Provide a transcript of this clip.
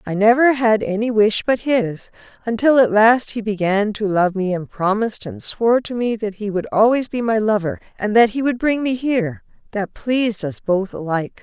I never had any wish but his, until at last he began to love me and promised and swore to me that he would always be my lover and that he would bring me here. That pleased us both alike.